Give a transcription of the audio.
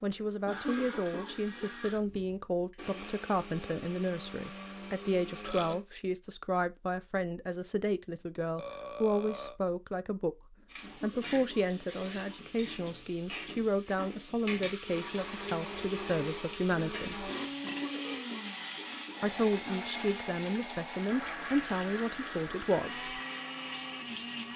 When she was about 2 years old, she insisted on being called Dr. Carpenter in the nursery. At the age of 12, she is described by a friend as a sedate little girl who always spoke like a book, and before she entered on her educational schemes, she wrote down a solemn dedication of herself to the service of humanity. I told each to examine the specimen and tell me what he thought it was.